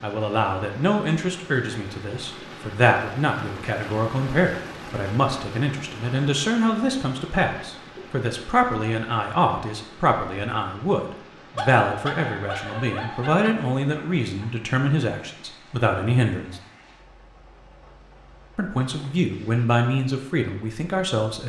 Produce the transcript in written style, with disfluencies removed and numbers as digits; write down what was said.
I will allow that no interest urges me to this, for that would not be a categorical imperative, but I must take an interest in it and discern how this comes to pass. For this properly an I ought is properly an I would, valid for every rational being, provided only that reason determine his actions, without any hindrance. Different points of view when by means of freedom we think ourselves